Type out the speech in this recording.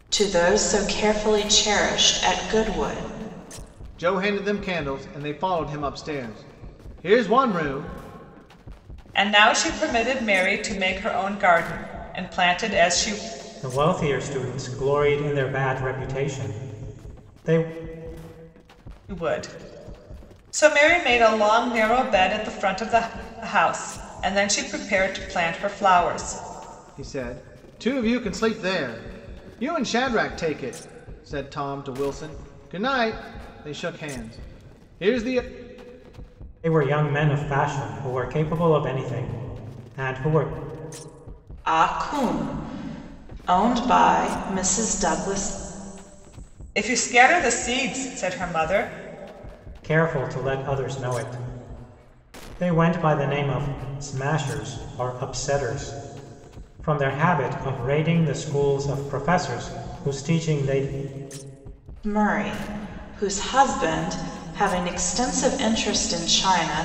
To those so carefully cherished at Goodwood. Joe handed them candles, and they followed him upstairs. Here's one room. And now she permitted Mary to make her own garden, and planted as she... The wealthier students gloried in their bad reputation. They would. So Mary made a long, narrow bed at the front of the house, and then she prepared to plant her flowers. He said, 2 of you can sleep there. You and Shadrach take it, said Tom to Wilson. Good night. They shook hands. Here's the... They were young men of fashion who were capable of anything, and who were... Ahkoond, owned by Mrs. Douglas. If you scatter the seeds, said her mother. Careful to let others know it. They went by the name of smashers or upsetters, from their habit of raiding the schools of professors whose teaching they... Murray, whose husband, having extensive interest in China,